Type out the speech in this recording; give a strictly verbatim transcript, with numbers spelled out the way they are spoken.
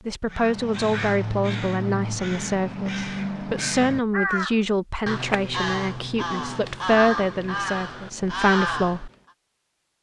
This proposal was all very plausible and nice on the surface, but Cernan, with his usual penetration and acuteness, looked further than the surface and found a flaw.